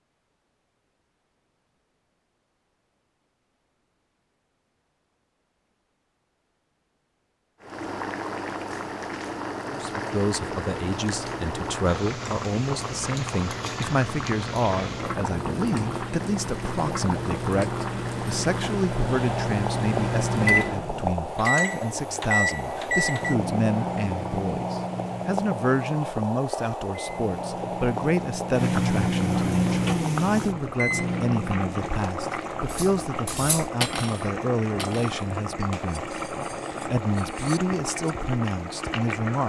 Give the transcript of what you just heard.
Those of other ages and to travel are almost the same thing. If my figures are, as I believe, at least approximately correct, the sexually perverted tramps may be estimated at between 5,000 and 6,000. This includes men and boys. Has an aversion for most outdoor sports, but a great aesthetic attraction to nature. Neither regrets anything of the past, but feels that the final outcome of their earlier relation has been good. Edmund's beauty is still pronounced, and his remarks